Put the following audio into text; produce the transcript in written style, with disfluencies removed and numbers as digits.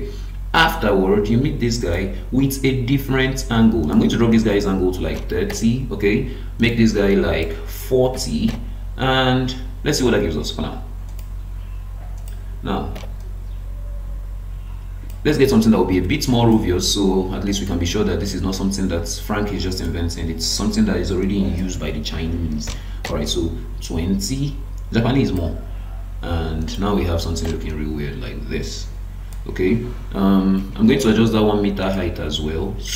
Afterward, you meet this guy with a different angle. I'm going to drop this guy's angle to like 30, okay? Make this guy like 40, and let's see what that gives us for now. Now, let's get something that will be a bit more obvious, so at least we can be sure that this is not something that Frank is just inventing. It's something that is already in use by the Chinese. Alright, so 20, Japanese more. And now we have something looking real weird like this. Okay, I'm going to adjust that 1 meter height as well.